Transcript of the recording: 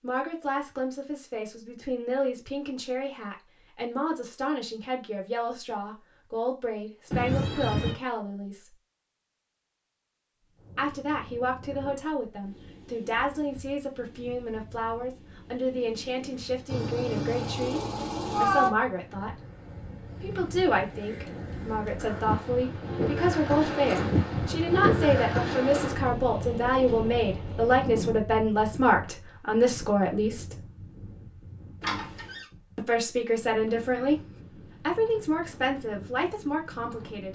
Margaret's last glimpse of his face was between Lily's pink and cherry hat and Maud's astonishing headgear of yellow straw, gold braid, spangled quills and calla lilies. After that he walked to the hotel with them, through dazzling seas of perfume and of flowers, under the enchanting shifting green of great trees, or so Margaret thought. "People do, I think," Margaret said thoughtfully, "because we're both fair." She did not say that but for Mrs. Carr-Boldt's invaluable maid the likeness would have been less marked, on this score at least. The first speaker said indifferently. "Everything's more expensive, life is more complicated,